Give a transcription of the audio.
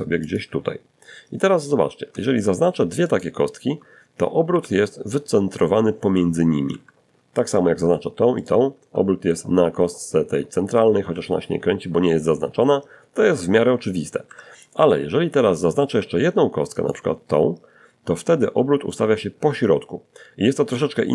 sobie gdzieś tutaj. I teraz zobaczcie, jeżeli zaznaczę dwie takie kostki, to obrót jest wycentrowany pomiędzy nimi. Tak samo jak zaznaczę tą i tą, obrót jest na kostce tej centralnej, chociaż ona się nie kręci, bo nie jest zaznaczona. To jest w miarę oczywiste. Ale jeżeli teraz zaznaczę jeszcze jedną kostkę, na przykład tą, to wtedy obrót ustawia się po środku. I jest to troszeczkę